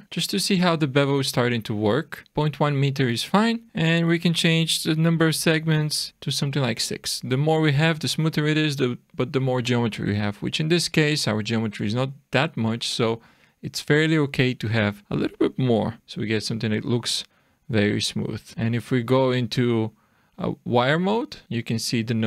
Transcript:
just to see how the bevel is starting to work. 0.1 meter is fine, and we can change the number of segments to something like 6. The more we have, the smoother it is, but the more geometry we have, which in this case, our geometry is not that much, so it's fairly okay to have a little bit more. So we get something that looks very smooth. And if we go into wire mode, you can see the